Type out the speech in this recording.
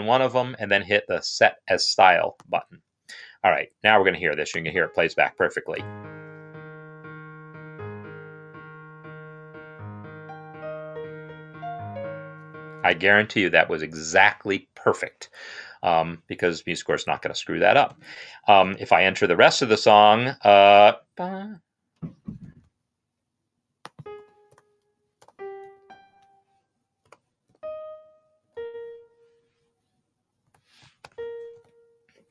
one of them, and then hit the Set as Style button. All right, now we're going to hear this. You can hear it plays back perfectly. I guarantee you that was exactly perfect, because MuseScore is not going to screw that up. If I enter the rest of the song,